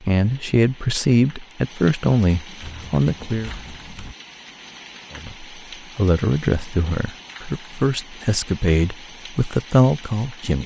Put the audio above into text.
and she had perceived, at first only, on the clear a letter addressed to her. Her first escapade with the fellow called Jimmy.